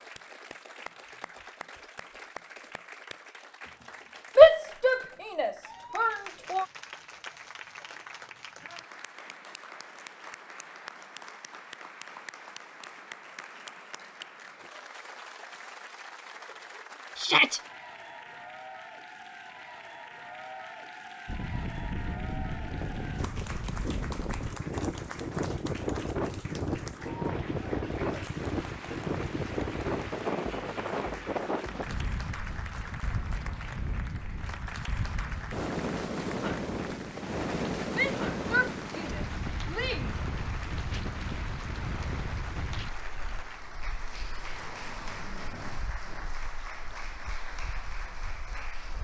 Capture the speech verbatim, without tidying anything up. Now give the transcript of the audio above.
Mister Penis, turn toward... Shit!